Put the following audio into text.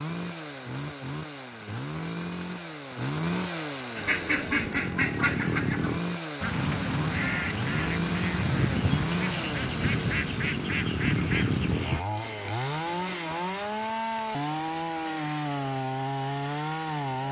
(no speech)